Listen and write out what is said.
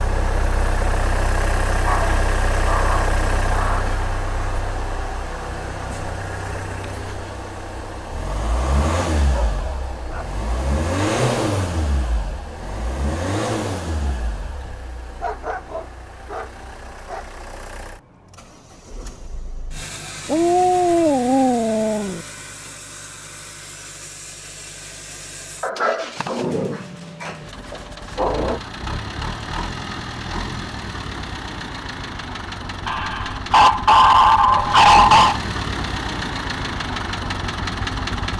(no speech)